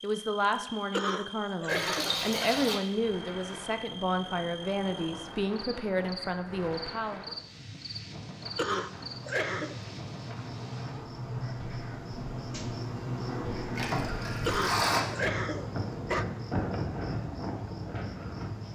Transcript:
It was the last morning of the carnival, and everyone knew there was a second bonfire of vanities being prepared in front of the old palace.